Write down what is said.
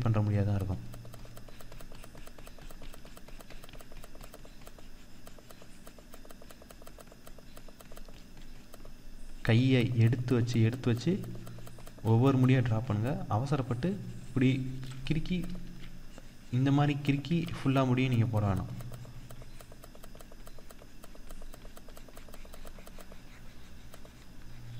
பண்ணுற முடியாதான் இருக்கும். கையை எடுத்து வச்சு ஒவ்வொரு முடியாக ட்ரா பண்ணுங்கள். அவசரப்பட்டு இப்படி கிறுக்கி இந்த மாதிரி கிறுக்கி ஃபுல்லாக முடியும் நீங்கள் போட வேணாம்.